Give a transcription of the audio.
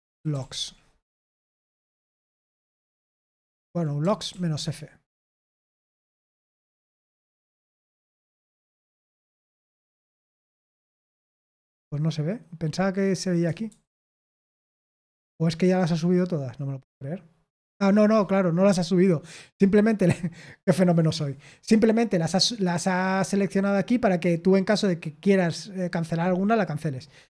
logs. Bueno, logs menos F. Pues no se ve. Pensaba que se veía aquí. ¿O es que ya las ha subido todas? No me lo puedo creer. Ah, no, claro, no las ha subido. Simplemente, qué fenómeno soy. Simplemente las ha seleccionado aquí para que tú, en caso de que quieras cancelar alguna, la canceles.